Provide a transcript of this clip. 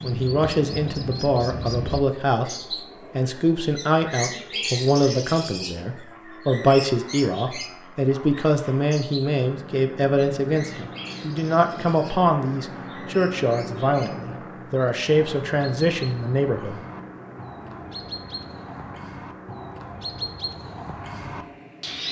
when he rushes into the bar of a public house and scoops an eye out of one of the company there, or bites his ear off, it is because the man he maimed gave evidence against him. You do not come upon these churchyards violently. There are shapes of transition in the neighborhood.